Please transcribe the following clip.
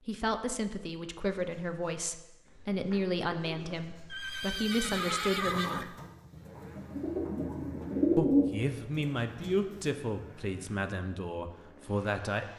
He felt the sympathy which quivered in her voice, and it nearly unmanned him, but he misunderstood her meaning. Forgive me, my beautiful, please, Madame Dor, for that I